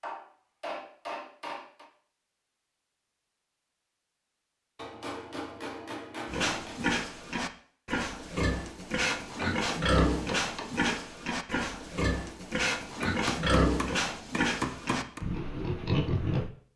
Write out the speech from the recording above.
(no speech)